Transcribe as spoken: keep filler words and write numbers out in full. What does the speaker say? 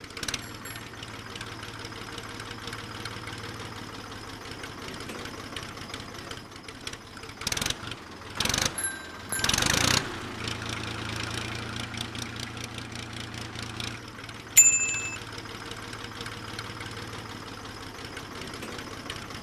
(no speech)